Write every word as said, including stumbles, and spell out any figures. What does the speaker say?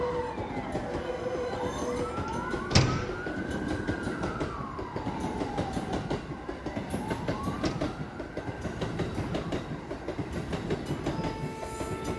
(no speech)